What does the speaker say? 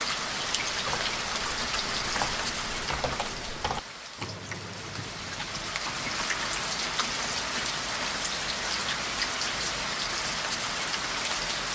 (no speech)